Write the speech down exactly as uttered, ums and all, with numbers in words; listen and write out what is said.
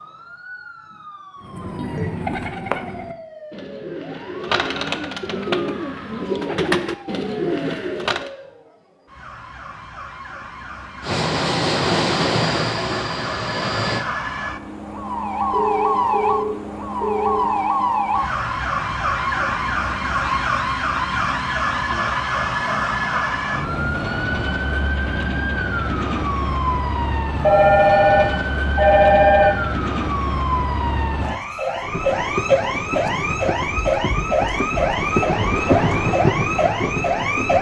(no speech)